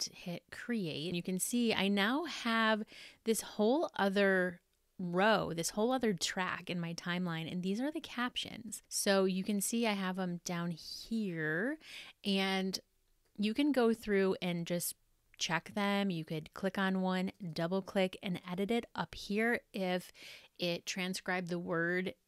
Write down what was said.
hit create. And you can see I now have this whole other row, this whole other track in my timeline, and these are the captions. So you can see I have them down here, and you can go through and just check them. You could click on one, double click, and edit it up here if it transcribed the word